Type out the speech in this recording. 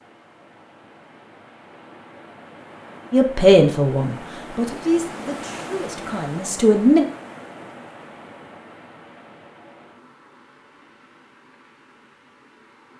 You're paying for one, but it is the truest kindness to admit.